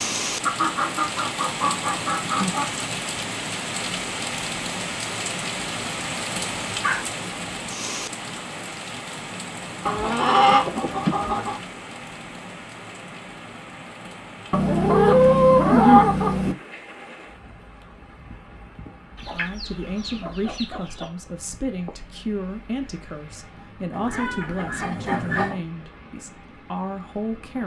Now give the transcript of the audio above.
To the ancient Rishi customs of spitting to cure and to curse, and also to bless when children are named. Our whole care